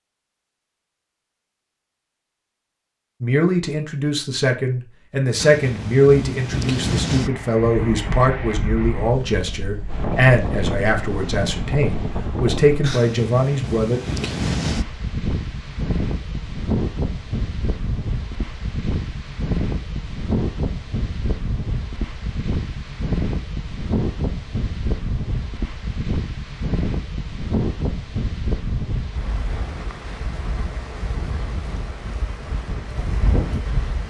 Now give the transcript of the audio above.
merely to introduce the second, and the second merely to introduce the stupid fellow whose part was nearly all gesture, and, as I afterwards ascertained, was taken by Giovanni's brother.